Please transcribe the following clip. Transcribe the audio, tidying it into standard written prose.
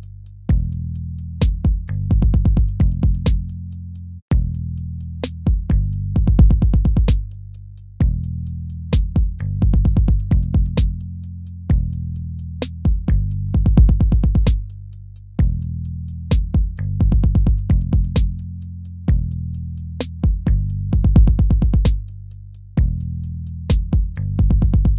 (no speech)